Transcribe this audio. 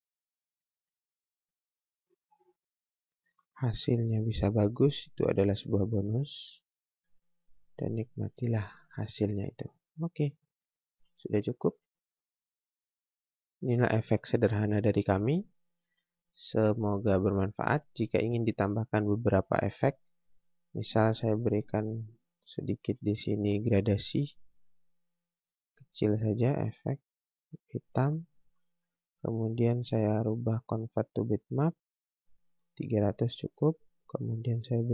hasilnya bisa bagus, itu adalah sebuah bonus, dan nikmatilah hasilnya itu. Oke, sudah cukup. Inilah efek sederhana dari kami. Semoga bermanfaat. Jika ingin ditambahkan beberapa efek, misal saya berikan sedikit di sini gradasi, kecil saja efek hitam, kemudian saya rubah convert to bitmap, 300 cukup, kemudian saya